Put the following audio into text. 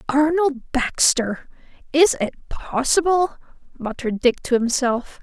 "Arnold Baxter! Is it possible?" muttered Dick to himself.